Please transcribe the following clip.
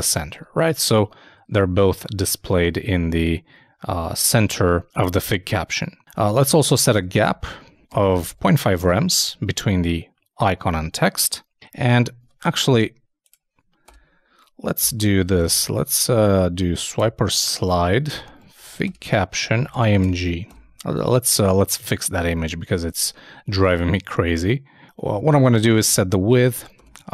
center, right? So they're both displayed in the center of the Fig caption. Let's also set a gap of 0.5 rems between the icon and text. And actually, let's do this. Let's do swiper slide Fig caption IMG. Let's fix that image because it's driving me crazy. Well, what I'm going to do is set the width